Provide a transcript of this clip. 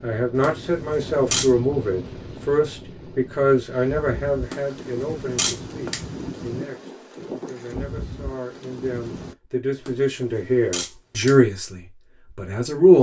I have not set myself to remove it, first, because I never have had an opening to speak, and next, because I never saw in them the disposition to hear. Luxuriously, but as a rule